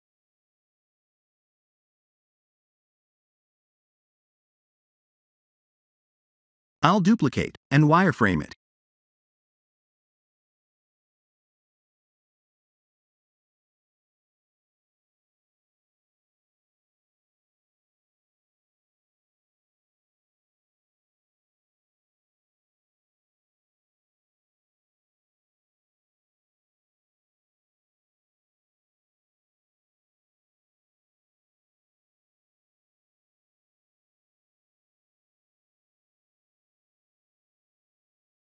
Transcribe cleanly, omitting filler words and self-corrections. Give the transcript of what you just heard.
I'll duplicate and wireframe it.